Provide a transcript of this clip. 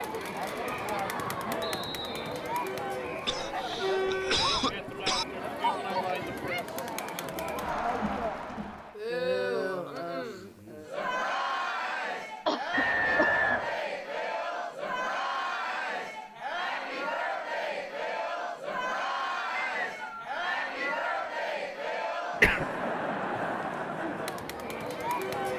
(no speech)